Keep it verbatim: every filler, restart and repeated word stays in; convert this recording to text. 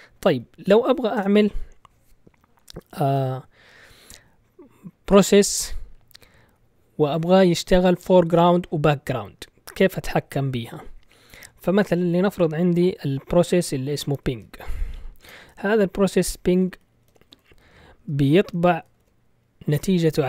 طيب لو ابغى اعمل آه بروسيس وابغى يشتغل فور جراوند وباك جراوند، كيف اتحكم بيها؟ فمثلا لنفرض عندي البروسيس اللي اسمه بينج. هذا البروسيس بينج بيطبع نتيجته